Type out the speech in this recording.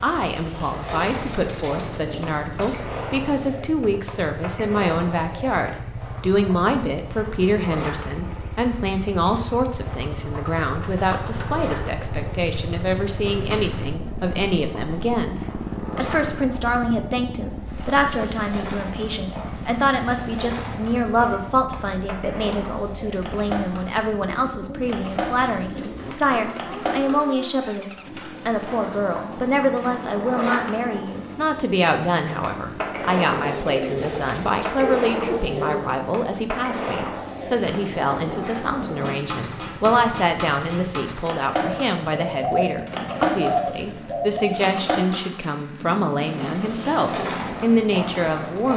I am qualified to put forth such an article because of 2 weeks' service in my own backyard, doing my bit for Peter Henderson and planting all sorts of things in the ground without the slightest expectation of ever seeing anything of any of them again. At first Prince Darling had thanked him, but after a time he grew impatient and thought it must be just mere love of fault-finding that made his old tutor blame him when everyone else was praising and flattering him. "Sire, I am only a shepherdess and a poor girl, but nevertheless I will not marry you." Not to be outdone, however, I got my place in the sun by cleverly tripping my rival as he passed me, so that he fell into the fountain arrangement, while I sat down in the seat pulled out for him by the head waiter. Obviously, the suggestion should come from a layman himself, in the nature of warm